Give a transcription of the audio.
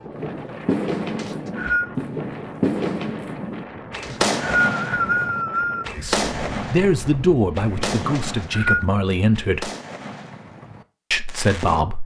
There's the door by which the ghost of Jacob Marley entered, said Bob.